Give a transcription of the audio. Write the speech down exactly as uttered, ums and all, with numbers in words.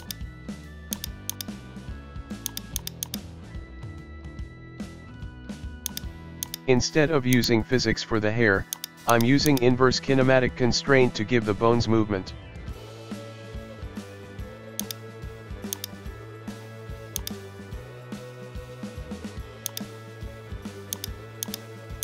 Instead of using physics for the hair, I'm using inverse kinematic constraint to give the bones movement.